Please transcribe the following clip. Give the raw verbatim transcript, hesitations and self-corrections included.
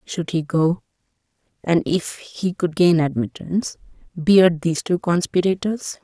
should he go? And if he could gain admittance, beard these two conspirators?